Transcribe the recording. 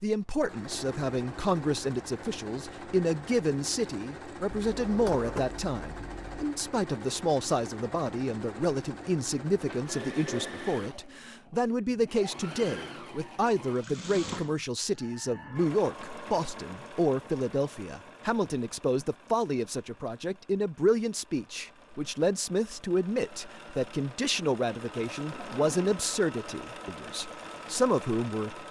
The importance of having Congress and its officials in a given city represented more at that time. In spite of the small size of the body and the relative insignificance of the interest before it, than would be the case today with either of the great commercial cities of New York, Boston, or Philadelphia. Hamilton exposed the folly of such a project in a brilliant speech, which led Smith to admit that conditional ratification was an absurdity, some of whom were